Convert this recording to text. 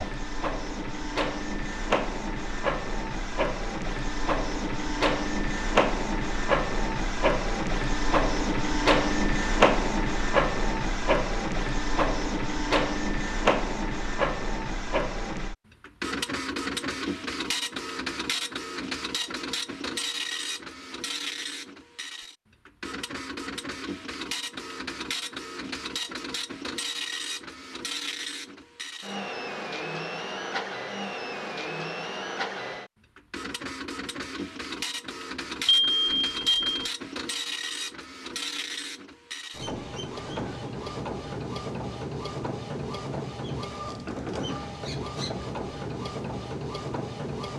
(no speech)